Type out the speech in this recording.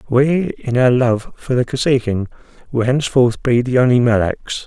We, in our love for the Kosekin, will henceforth be the only Malax.